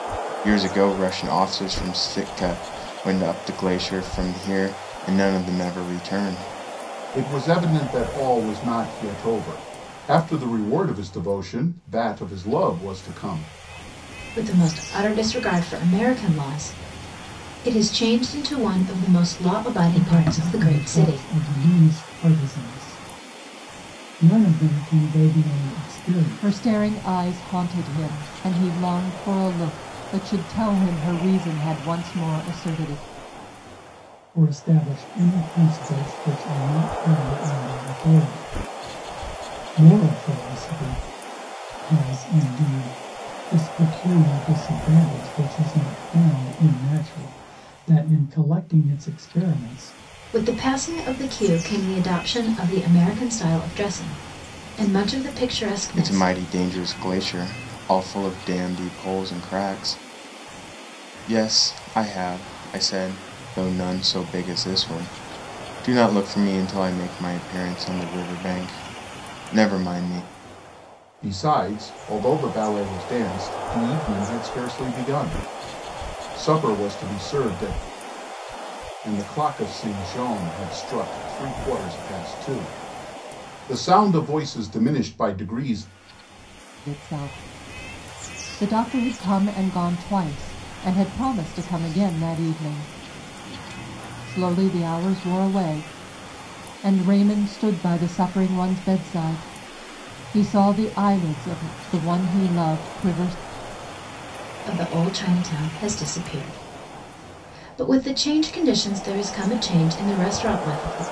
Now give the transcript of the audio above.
Years ago, Russian officers from Sitka went up the glacier from here, and none of them ever returned. It was evident that all was not yet over. After the reward of his devotion, that of his love was to come. With the most utter disregard for American laws, it has changed into one of the most law-abiding parts of the great city. Of these artisans, none of them convey the own experience. Her staring eyes haunted him, and he longed for a look that should tell him her reason had once more asserted it. Or establish any principles which are not under our authority. Moral philosophy has, indeed, this peculiar disadvantage which is not found in natural, that in collecting its experiments. With the passing of the queue came the adoption of the American style of dressing, and much of the picturesqueness. It's a mighty dangerous glacier, all full of damn deep holes and cracks. Yes, I have, I said, though none so big as this one. Do not look for me until I make my appearance on the riverbank. Never mind me. Besides, although the ballet was danced, the evening had scarcely begun. Supper was to be served at, and the clock of St. Jean had struck 2:15. The sound of voices diminished by degrees itself. The doctor had come and gone twice, and had promised to come again that evening. Slowly the hours wore away, and Raymond stood by the suffering one's bedside. He saw the eyelids of the one he loved quiver. Of the old Chinatown has disappeared. But with the changed conditions there has come a change in the restaurant life of the